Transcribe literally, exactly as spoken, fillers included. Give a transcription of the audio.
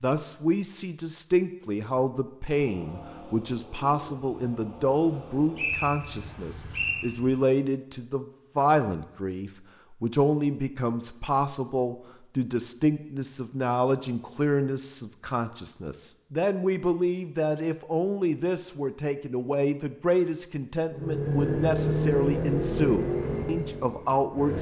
Thus we see distinctly how the pain which is possible in the dull brute consciousness is related to the violent grief which only becomes possible through distinctness of knowledge and clearness of consciousness. Then we believe that if only this were taken away, the greatest contentment would necessarily ensue. Change of outward